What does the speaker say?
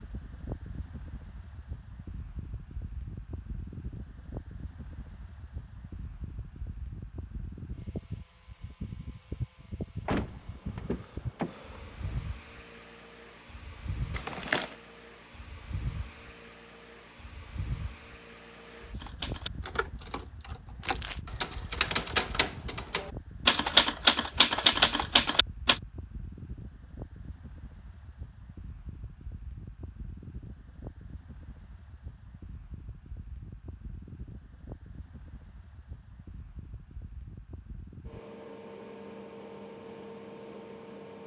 (no speech)